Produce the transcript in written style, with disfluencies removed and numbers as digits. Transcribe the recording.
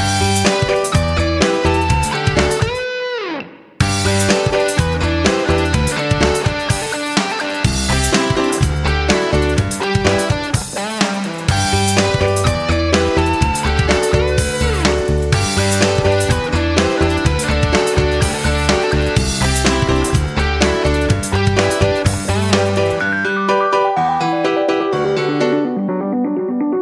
(no speech)